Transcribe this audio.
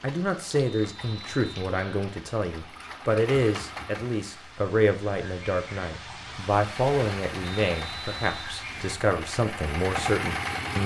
I do not say there's any truth in what I'm going to tell you, but it is, at least, a ray of light in the dark night. By following it we may, perhaps, discover something more certain.